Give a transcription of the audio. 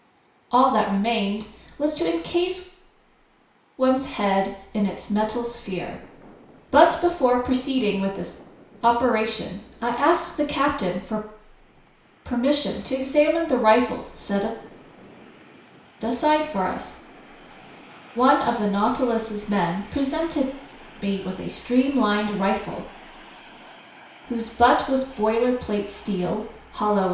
All that remained was to encase one's head in its metal sphere. But before proceeding with this operation, I asked the captain for permission to examine the rifles set aside for us. One of the Nautilus's men presented me with a streamlined rifle, whose butt was boilerplate steel, hollow